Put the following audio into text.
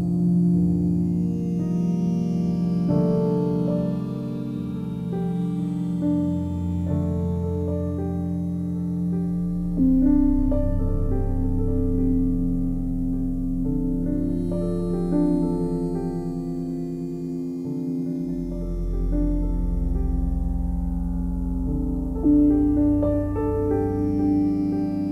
(no speech)